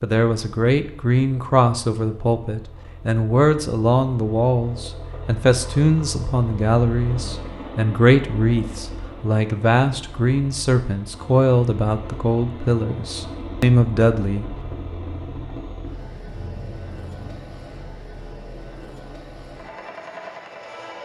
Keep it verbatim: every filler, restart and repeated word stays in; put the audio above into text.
For there was a great green cross over the pulpit, and words along the walls, and festoons upon the galleries, and great wreaths, like vast green serpents, coiled about the gold pillars. The name of Dudley.